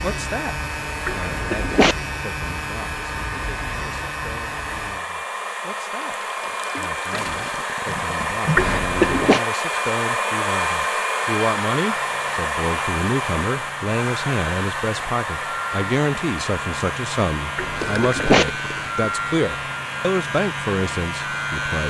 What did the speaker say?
What's that? What's that? Do you want money? Said Borg to the newcomer, laying his hand on his breast pocket. I guarantee such and such a sum. I must pay. That's clear. Taylor's Bank, for instance, replied